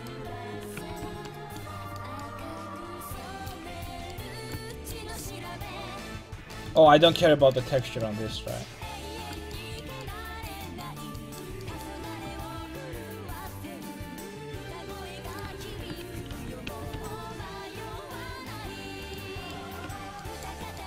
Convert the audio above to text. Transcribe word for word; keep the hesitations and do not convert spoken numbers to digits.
Oh, I don't care about the texture on this, right?